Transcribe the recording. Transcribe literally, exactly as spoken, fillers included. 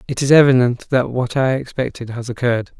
It is evident that what I expected has occurred.